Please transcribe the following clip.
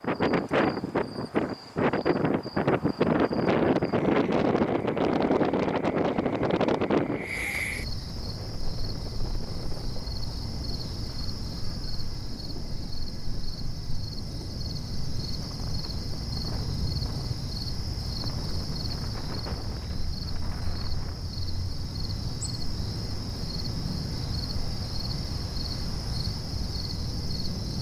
(no speech)